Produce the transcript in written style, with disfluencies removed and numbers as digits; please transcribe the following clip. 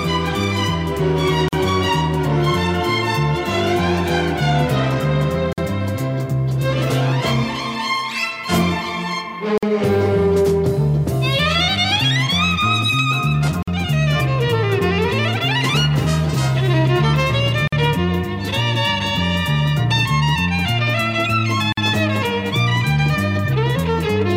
(no speech)